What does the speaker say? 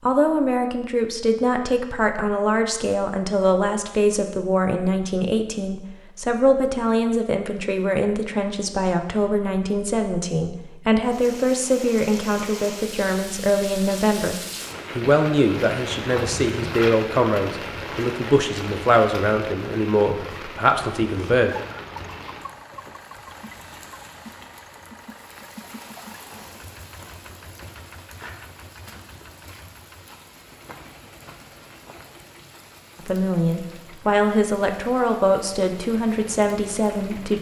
Although American troops did not take part on a large scale until the last phase of the war in 1918, several battalions of infantry were in the trenches by October 1917 and had their first severe encounter with the Germans early in November. He well knew that he should never see his dear old comrades, the little bushes and the flowers around him anymore, perhaps not even the bird. While his electoral vote stood 277 to